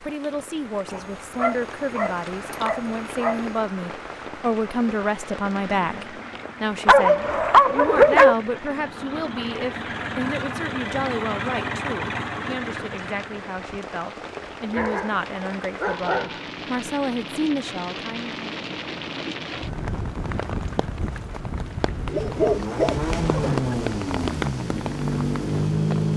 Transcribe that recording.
Pretty little seahorses with slender, curving bodies often went sailing above me, or would come to rest upon my back. Now she said, "You aren't now, but perhaps you will be if... and it would serve you jolly well right, too." He understood exactly how she had felt, and he was not an ungrateful brother. Marcella had seen the shell tying it.